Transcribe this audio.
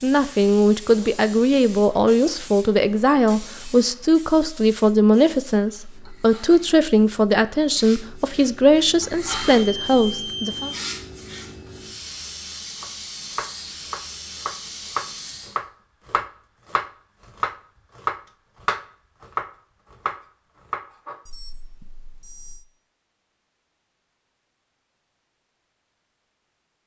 Nothing which could be agreeable or useful to the exile was too costly for the munificence, or too trifling for the attention of his gracious and splendid host.